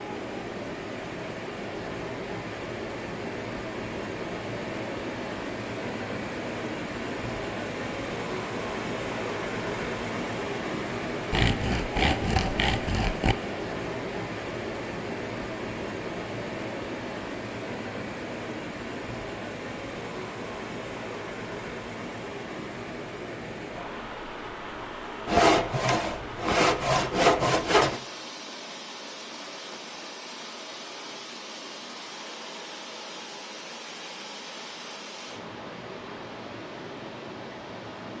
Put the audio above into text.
(no speech)